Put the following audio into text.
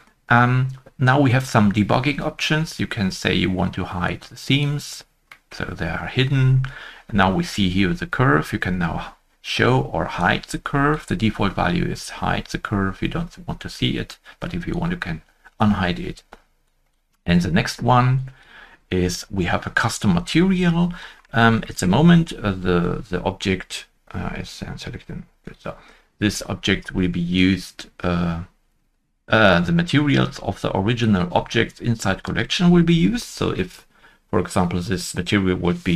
Now we have some debugging options. You can say you want to hide the seams, so they are hidden. And now we see here the curve. You can now show or hide the curve. The default value is hide the curve. You don't want to see it, but if you want, you can unhide it. And the next one is we have a custom material. At the moment, the object is selected. So this object will be used. The materials of the original objects inside collection will be used. So if, for example, this material would be